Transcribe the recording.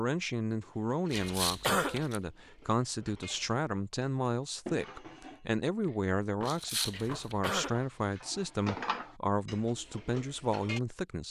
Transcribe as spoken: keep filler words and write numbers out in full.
Laurentian and Huronian rocks of Canada constitute a stratum ten miles thick, and everywhere the rocks at the base of our stratified system are of the most stupendous volume and thickness.